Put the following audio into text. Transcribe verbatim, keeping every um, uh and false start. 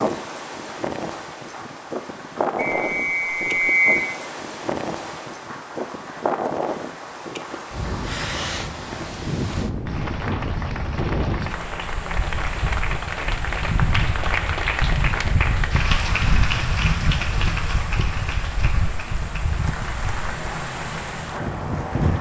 (no speech)